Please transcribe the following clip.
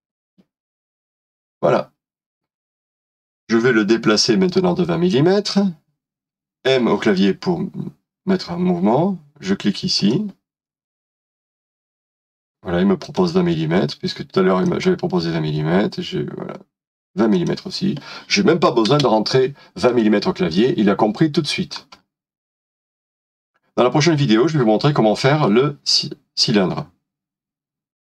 Voilà. Je vais le déplacer maintenant de 20 mm. M au clavier pour mettre un mouvement. Je clique ici. Voilà, il me propose 20 mm, puisque tout à l'heure, j'avais proposé 20 mm. Voilà, 20 mm aussi. Je n'ai même pas besoin de rentrer 20 mm au clavier. Il a compris tout de suite. Dans la prochaine vidéo, je vais vous montrer comment faire le cylindre.